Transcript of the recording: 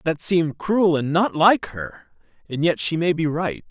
That seemed cruel and not like her, and yet she may be right.